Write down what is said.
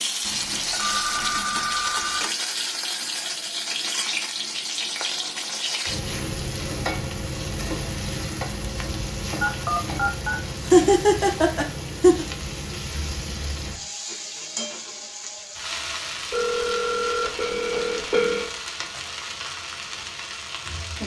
(no speech)